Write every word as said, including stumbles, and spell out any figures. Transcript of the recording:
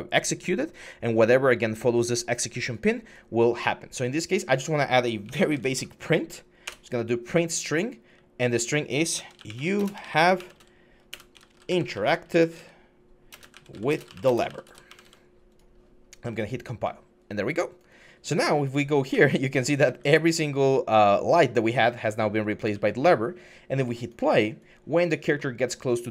executed, and whatever again follows this execution pin will happen. So in this case, I just want to add a very basic print. I'm just going to do print string, and the string is you have interacted with the lever. I'm going to hit compile, and there we go. So now if we go here, you can see that every single uh, light that we had has now been replaced by the lever. And then we hit play. When the character gets close to